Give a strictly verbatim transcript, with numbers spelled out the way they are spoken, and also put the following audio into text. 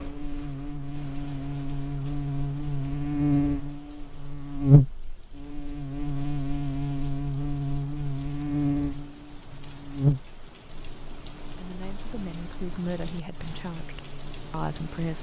In the names of the men with whose murder he had been charged, eyes and prayers